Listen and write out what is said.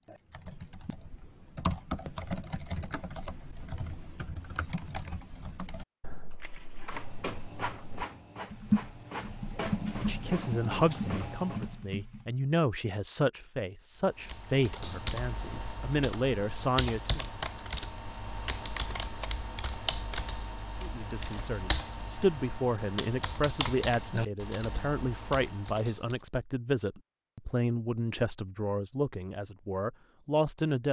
She kisses and hugs me, comforts me, and you know she has such faith in her fancy. A minute later, Sonia too, completely disconcerted, stood before him, inexpressibly agitated and apparently frightened by his unexpected visit. The plain wooden chest of drawers looking, as it were, lost in a